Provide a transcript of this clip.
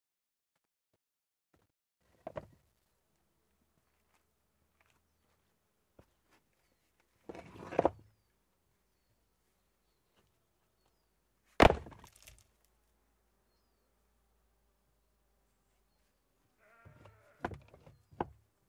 (no speech)